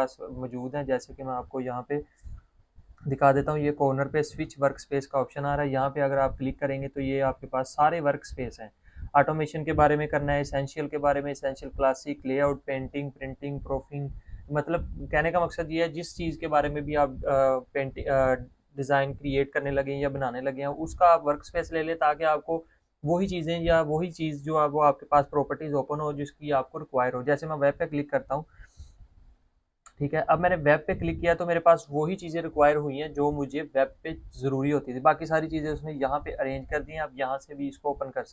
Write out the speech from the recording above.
पास मौजूद हैं। जैसे कि मैं आपको यहाँ पे दिखा देता हूँ, ये कॉर्नर पे स्विच वर्क स्पेस का ऑप्शन आ रहा है। यहाँ पे अगर आप क्लिक करेंगे तो ये आपके पास सारे वर्क स्पेस हैं। ऑटोमेशन के बारे में करना है, एसेंशियल के बारे में, essential classic, layout, painting, printing, proofing, मतलब कहने का मकसद ये है जिस चीज़ के बारे में भी आप डिज़ाइन क्रिएट करने लगे या बनाने लगे हैं उसका आप वर्क स्पेस ले लें, ताकि आपको वही चीज़ें या वही चीज़ जो है वो आपके पास प्रॉपर्टीज़ ओपन हो जिसकी आपको रिक्वायर हो। जैसे मैं वेब पे क्लिक करता हूँ, ठीक है, अब मैंने वेब पे क्लिक किया तो मेरे पास वही चीज़ें रिक्वायर हुई हैं जो मुझे वेब पे ज़रूरी होती थी। बाकी सारी चीज़ें उसने यहाँ पे अरेंज कर दी हैं। आप यहाँ से भी इसको ओपन कर सकते हैं।